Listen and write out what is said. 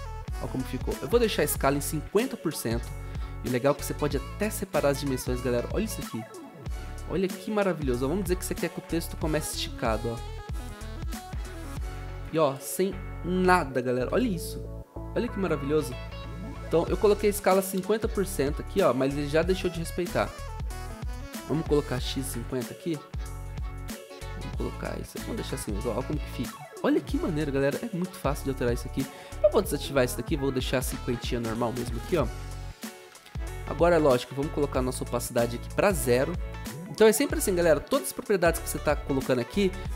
Olha como ficou. Eu vou deixar a escala em 50%. E o legal é que você pode até separar as dimensões, galera. Olha isso aqui. Olha que maravilhoso. Vamos dizer que você quer que o texto comece esticado, ó. E ó, sem nada, galera. Olha isso. Olha que maravilhoso. Então, eu coloquei a escala 50% aqui, ó. Mas ele já deixou de respeitar. Vamos colocar X50 aqui. Vamos colocar isso. Vamos deixar assim, olha como que fica. Olha que maneiro, galera. É muito fácil de alterar isso aqui. Eu vou desativar isso daqui. Vou deixar a 50 normal mesmo aqui, ó. Agora, é lógico, vamos colocar a nossa opacidade aqui para 0. Então é sempre assim, galera, todas as propriedades que você está colocando aqui,